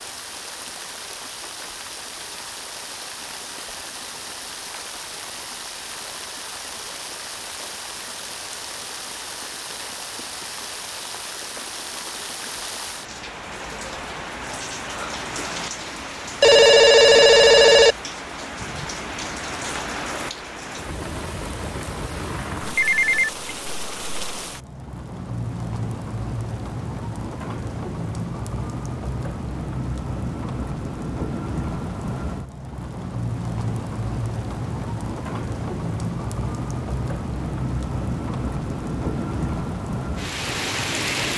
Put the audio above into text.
(no speech)